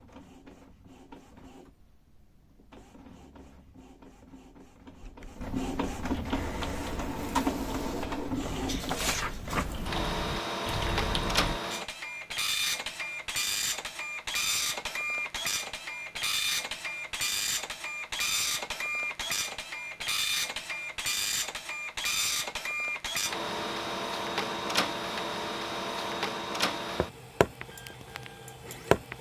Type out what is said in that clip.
(no speech)